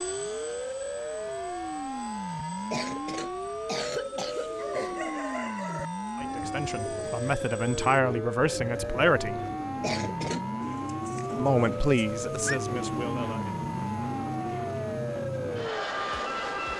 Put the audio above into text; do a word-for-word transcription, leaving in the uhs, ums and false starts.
Extension, a method of entirely reversing its polarity. Moment, please, says Miss Willella.